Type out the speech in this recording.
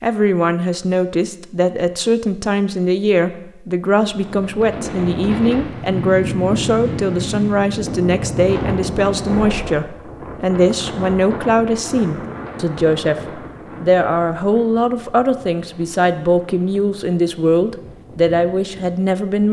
Everyone has noticed that at certain times in the year, the grass becomes wet in the evening and grows more so till the sun rises the next day and dispels the moisture. And this when no cloud is seen, said Joseph. There are a whole lot of other things beside balky mules in this world that I wish had never been